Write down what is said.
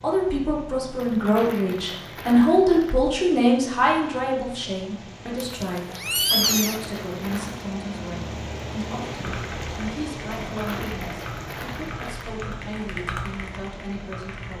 Other people prosper and grow rich, and hold their paltry names high and dry above shame. By the strife, and the obstacle in his opponent's way. And often, when he is right along goodness, he could have spoken angrily to him without any present cause.